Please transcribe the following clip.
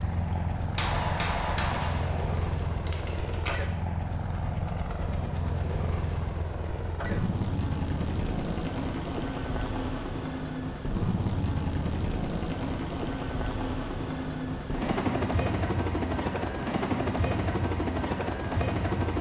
(no speech)